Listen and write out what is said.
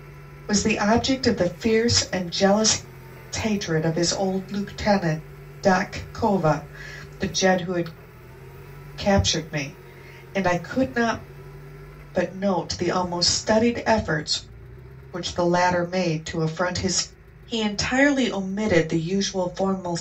was the object of the fierce and jealous hatred of his old lieutenant, Doc Kova, the Jed who had captured me, and I could not but note the almost studied efforts which the latter made to affront his. He entirely omitted the usual formal